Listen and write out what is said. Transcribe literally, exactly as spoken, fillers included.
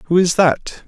Who is that?